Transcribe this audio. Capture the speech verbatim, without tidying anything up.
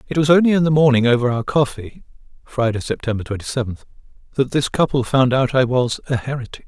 It was only in the morning over our coffee, Friday, September twenty-seventh, that this couple found out I was a heretic.